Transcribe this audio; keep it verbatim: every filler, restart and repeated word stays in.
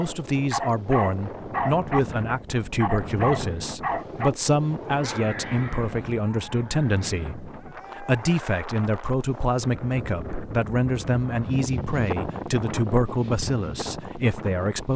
Most of these are born not with an active tuberculosis, but some as yet imperfectly understood tendency, a defect in their protoplasmic makeup that renders them an easy prey to the tubercle bacillus if they are exposed.